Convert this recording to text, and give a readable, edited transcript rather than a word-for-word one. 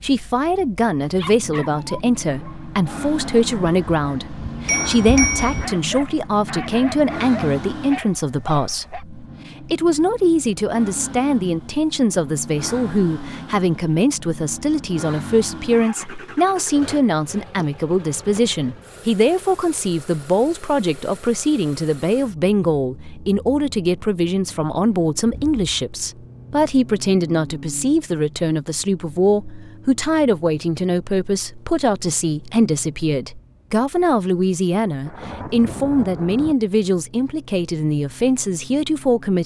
She fired a gun at a vessel about to enter and forced her to run aground. She then tacked and shortly after came to an anchor at the entrance of the pass. It was not easy to understand the intentions of this vessel who, having commenced with hostilities on her first appearance, now seemed to announce an amicable disposition. He therefore conceived the bold project of proceeding to the Bay of Bengal in order to get provisions from on board some English ships. But he pretended not to perceive the return of the sloop of war, who, tired of waiting to no purpose, put out to sea and disappeared. Governor of Louisiana informed that many individuals implicated in the offences heretofore committed